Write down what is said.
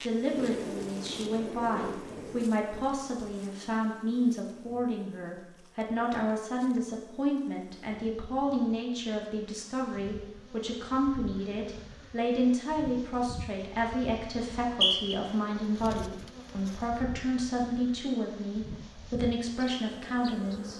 Deliberately she went by. We might possibly have found means of boarding her, had not our sudden disappointment and the appalling nature of the discovery which accompanied it laid entirely prostrate every active faculty of mind and body, when Parker turned suddenly toward me with an expression of countenance